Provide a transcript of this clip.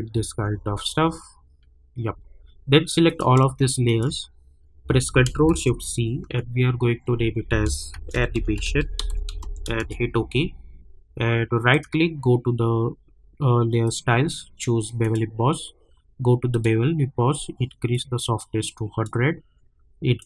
this kind of stuff. Yep. Then select all of these layers, press Ctrl+Shift+C, and we are going to name it as animation and hit OK. And right click, go to the layer styles, choose bevel emboss, go to the bevel emboss, increase the softness to 100,